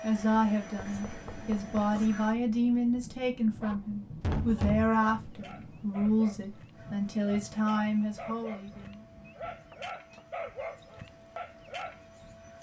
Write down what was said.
as I have done. His body by a demon is taken from him, who thereafter rules it until his time has wholly been.